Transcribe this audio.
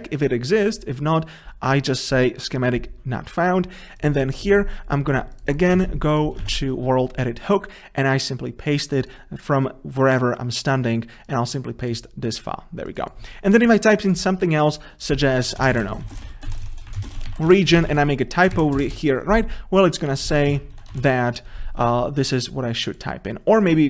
if it exists. If not, I just say schematic not found. And then here, I'm gonna again go to world edit hook, and I simply paste it from wherever I'm standing, and I'll simply paste this file. There we go. And then if I type in something else, such as, I don't know, region, and I make a typo here, right? Well, it's gonna say that this is what I should type in. Or maybe